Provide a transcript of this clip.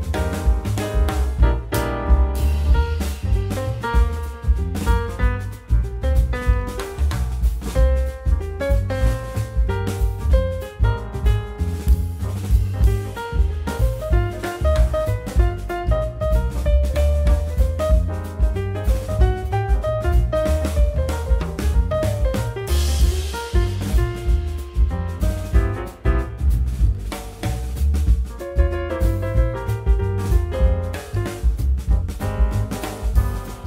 (no speech)